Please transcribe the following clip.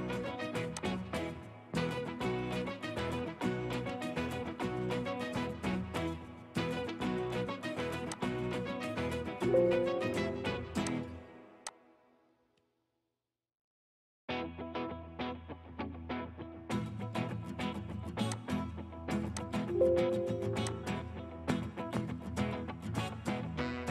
(no speech)